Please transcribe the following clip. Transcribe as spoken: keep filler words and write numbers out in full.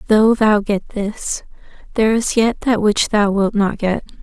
Though thou get this, there is yet that which thou wilt not get.